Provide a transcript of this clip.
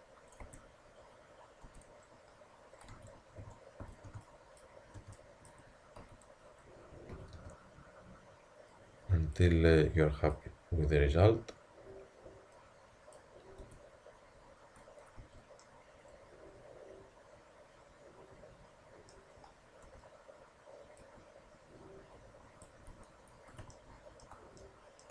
until you're happy with the result.